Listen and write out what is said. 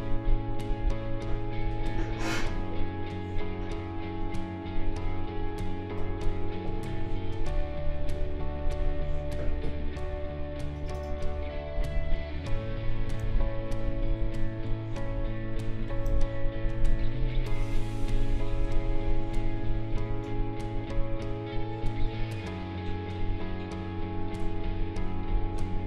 (no speech)